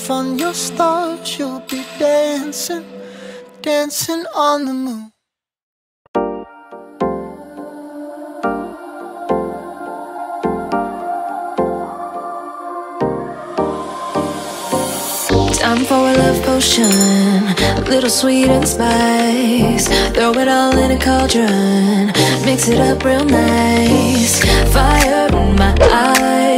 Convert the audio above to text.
On your stars, you'll be dancing, dancing on the moon. Time for a love potion, a little sweet and spice. Throw it all in a cauldron, mix it up real nice. Fire in my eyes.